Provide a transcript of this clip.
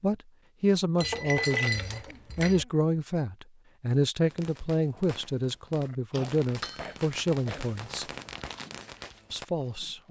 But he is a much altered man, and is growing fat, and has taken to playing whist at his club before dinner for shilling points. False.